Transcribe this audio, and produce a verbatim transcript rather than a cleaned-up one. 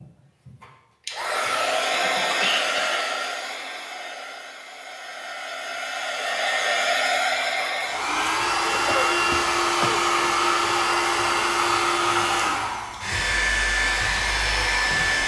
(no speech)